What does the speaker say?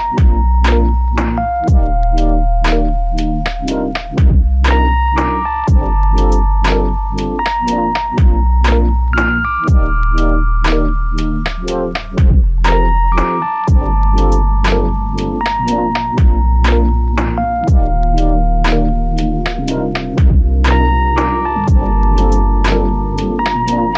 (no speech)